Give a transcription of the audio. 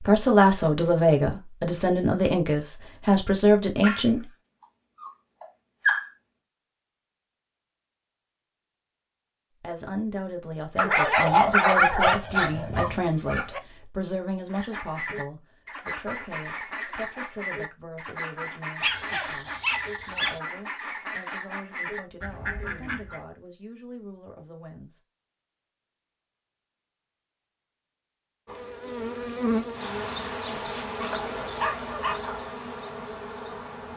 Garcilaso de la Vega, a descendant of the Incas, has preserved an ancient as undoubtedly authentic and not devoid of poetic beauty, I translate, preserving as much as possible the trochaic, tetrasyllabic verse of the original Quichua. Moreover, as has already been pointed out, the thunder god was usually ruler of the winds.